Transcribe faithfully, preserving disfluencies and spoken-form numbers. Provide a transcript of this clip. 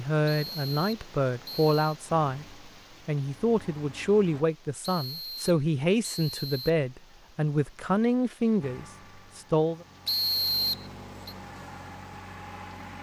heard a night bird call outside, and he thought it would surely wake the sun. So he hastened to the bed, and with cunning fingers stole